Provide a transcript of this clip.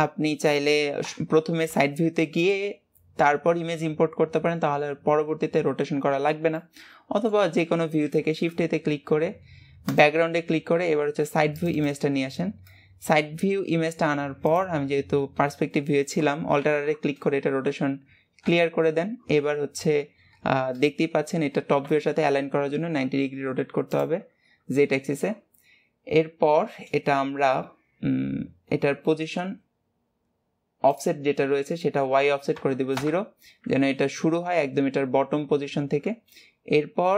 আপনি চাইলে প্রথমে সাইড ভিউতে গিয়ে তারপর ইমেজ ইম্পোর্ট করতে পারেন, তাহলে পরবর্তীতে রোটেশন করা লাগবে না। অথবা যে কোনো ভিউ থেকে শিফটেতে ক্লিক করে ব্যাকগ্রাউন্ডে ক্লিক করে এবার হচ্ছে সাইড ভিউ ইমেজটা নিয়ে আসেন। সাইড ভিউ ইমেজটা আনার পর আমি যেহেতু পার্সপেক্টিভ ভিউয়ে ছিলাম, অল্টারে ক্লিক করে এটা রোটেশন ক্লিয়ার করে দেন। এবার হচ্ছে দেখতেই পাচ্ছেন এটা টপ ভিউয়ের সাথে অ্যালাইন করার জন্য 90 ডিগ্রি রোটেট করতে হবে জেড অ্যাক্সিসে। এরপর এটা আমরা এটার পজিশন অফসেট যেটা রয়েছে সেটা ওয়াই অফসেট করে দেব 0, যেন এটা শুরু হয় একদম এটার বটম পজিশন থেকে। এরপর